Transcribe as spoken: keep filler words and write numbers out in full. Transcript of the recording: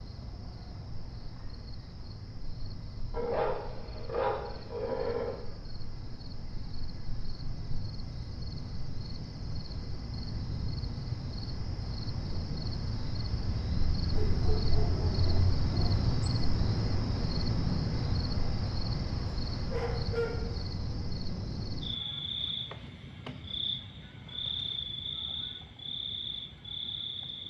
(no speech)